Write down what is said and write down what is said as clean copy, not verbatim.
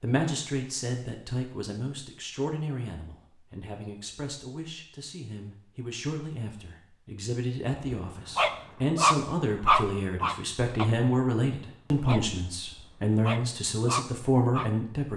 The magistrate said that Tyke was a most extraordinary animal, and having expressed a wish to see him, he was shortly after exhibited at the office, and some other peculiarities respecting him were related, and punishments, and learns to solicit the former and deprecate